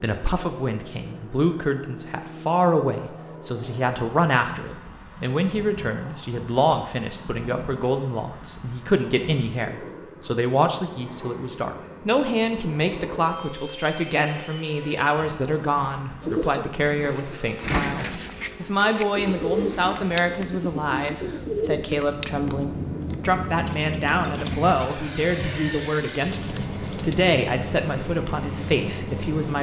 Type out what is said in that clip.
Then a puff of wind came and blew Curdken's hat far away, so that he had to run after it. And when he returned, she had long finished putting up her golden locks, and he couldn't get any hair. So they watched the geese till it was dark. "No hand can make the clock which will strike again for me the hours that are gone," replied the carrier with a faint smile. "If my boy in the golden South Americas was alive," said Caleb, trembling, "struck that man down at a blow who dared to breathe a word against me. Today I'd set my foot upon his face if he was my